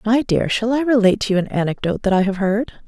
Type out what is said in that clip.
My dear, shall I relate to you an anecdote that I have heard?